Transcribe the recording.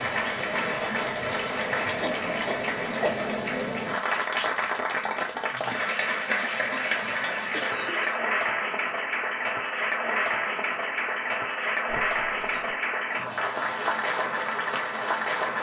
(no speech)